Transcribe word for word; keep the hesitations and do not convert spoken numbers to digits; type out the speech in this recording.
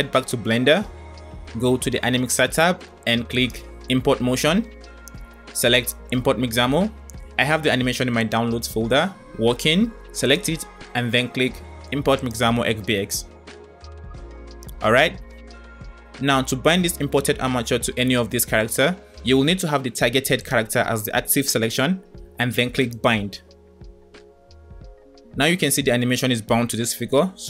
Head back to Blender, go to the Dynamic Side tab and click Import Motion. Select Import Mixamo. I have the animation in my downloads folder working. Select it and then click Import Mixamo X B X. Alright. Now to bind this imported armature to any of this character, you will need to have the targeted character as the active selection and then click Bind. Now you can see the animation is bound to this figure, so